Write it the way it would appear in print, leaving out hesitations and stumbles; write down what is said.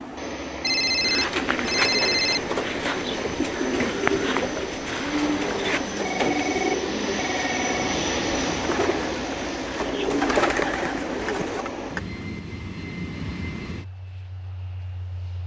(no speech)